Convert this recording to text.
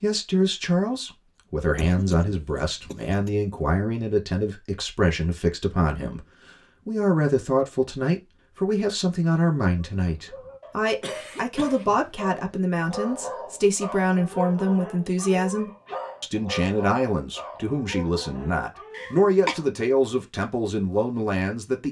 "Yes, dearest Charles?" with her hands on his breast, and the inquiring and attentive expression fixed upon him. "We are rather thoughtful tonight, for we have something on our mind tonight." I killed a bobcat up in the mountains," Stacy Brown informed them with enthusiasm. "Enchanted islands, to whom she listened not, nor yet to the tales of temples in lone lands that the